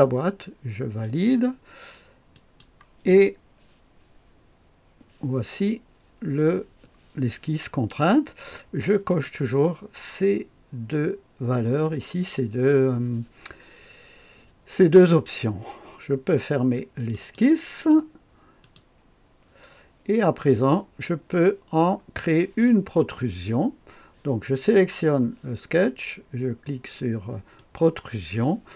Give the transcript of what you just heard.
la boîte, je valide, et voici l'esquisse contrainte. Je coche toujours ces deux valeurs ici, ces deux options. Je peux fermer l'esquisse et à présent je peux en créer une protrusion. Donc je sélectionne le sketch, je clique sur protrusion